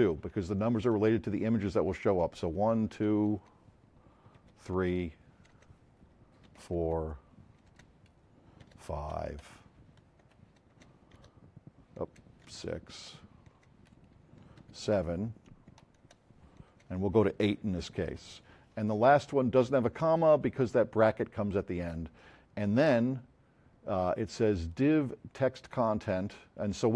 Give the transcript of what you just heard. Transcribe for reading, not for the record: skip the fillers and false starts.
because the numbers are related to the images that will show up. So 1, 2, 3, 4, 5, 6, 7, and we'll go to 8 in this case. And the last one doesn't have a comma because that bracket comes at the end. And then it says div text content, and so